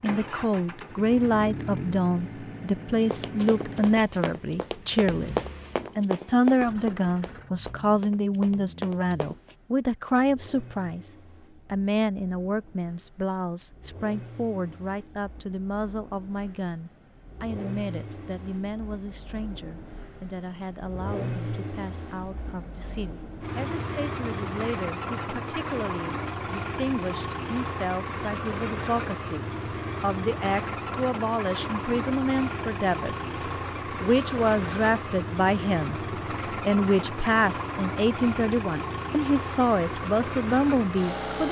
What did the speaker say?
In the cold, grey light of dawn, the place looked unutterably cheerless, and the thunder of the guns was causing the windows to rattle. With a cry of surprise, a man in a workman's blouse sprang forward right up to the muzzle of my gun. I admitted that the man was a stranger and that I had allowed him to pass out of the city. As a state legislator, he particularly distinguished himself by his advocacy of the act to abolish imprisonment for debit, which was drafted by him and which passed in 1831. When he saw it, Buster Bumblebee couldn't